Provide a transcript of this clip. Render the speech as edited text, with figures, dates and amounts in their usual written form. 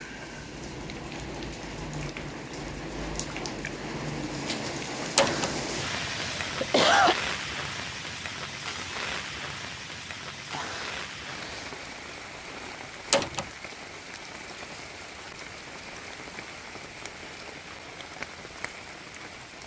(no speech)